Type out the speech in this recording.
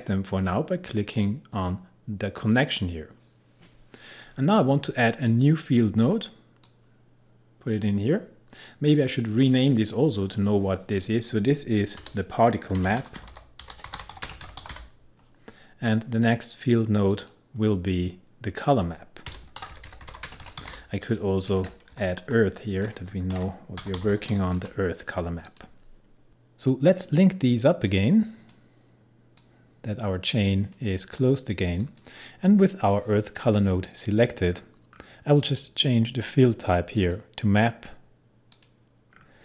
them for now by clicking on the connection here. And now I want to add a new field node, put it in here. Maybe I should rename this also to know what this is. So this is the particle map. And the next field node will be the color map. I could also add Earth here, that we know what we're working on, the Earth color map. So let's link these up again, that our chain is closed again. And with our Earth color node selected, I will just change the field type here to map.